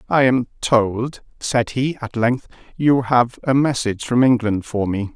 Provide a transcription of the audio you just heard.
"I am told," said he at length, "you have a message from England for me."